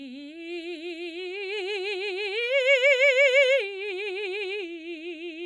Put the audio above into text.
(no speech)